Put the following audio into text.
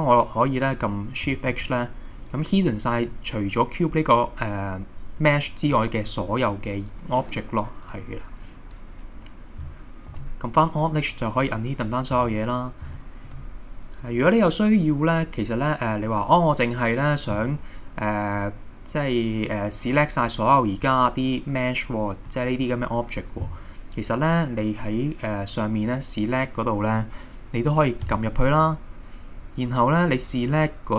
我可以咧撳 Shift H 咧，咁 hidden 晒除咗 Cube 呢個mesh 之外嘅所有嘅 object 咯，係啦。撳翻 Alt 就可以 unhidden 翻所有嘢啦。如果你有需要咧，其實咧你話我淨係咧想即係select 晒所有而家啲 mesh 喎，即係呢啲咁嘅 object 喎。其實咧你喺上面咧 select 嗰度咧，你都可以撳入去啦。然後咧你select